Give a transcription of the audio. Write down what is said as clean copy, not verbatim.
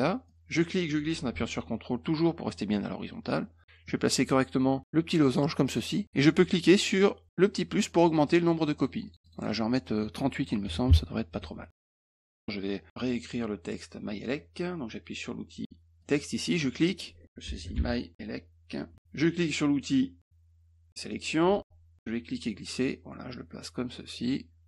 Là, je clique, je glisse en appuyant sur CTRL toujours pour rester bien à l'horizontale. Je vais placer correctement le petit losange comme ceci, et je peux cliquer sur le petit plus pour augmenter le nombre de copies. Voilà, je vais en mettre 38 il me semble, ça devrait être pas trop mal. Je vais réécrire le texte MyElec, donc j'appuie sur l'outil texte ici, je clique, je saisis MyElec, je clique sur l'outil sélection, je vais cliquer glisser, voilà, je le place comme ceci,